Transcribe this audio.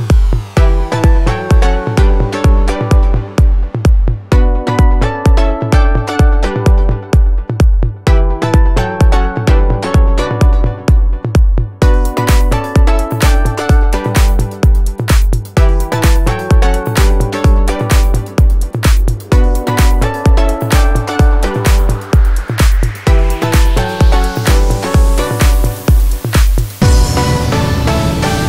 (no speech)